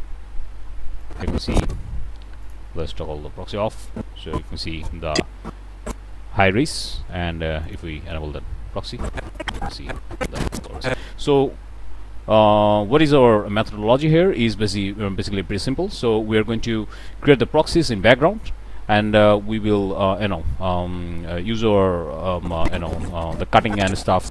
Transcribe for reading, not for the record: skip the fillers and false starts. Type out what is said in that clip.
let me see, let's toggle the proxy off, so you can see the high res, and if we enable that proxy, you can see that. So what is our methodology here is basically pretty simple. So we are going to create the proxies in background, and we will use our the cutting and stuff